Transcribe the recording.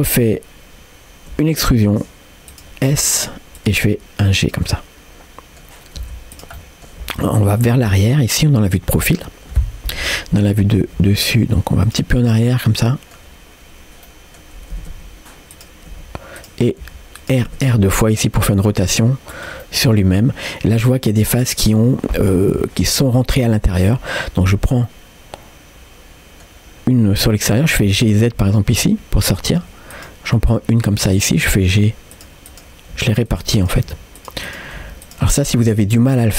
Je fais une extrusion S et je fais un G comme ça. On va vers l'arrière, ici on est dans la vue de profil. Dans la vue de dessus, donc on va un petit peu en arrière comme ça. Et R deux fois ici pour faire une rotation sur lui-même. Là je vois qu'il y a des faces qui sont rentrées à l'intérieur. Donc je prends une sur l'extérieur, je fais GZ par exemple ici pour sortir. J'en prends une comme ça ici, je fais G. Je les répartis en fait. Alors ça, si vous avez du mal à le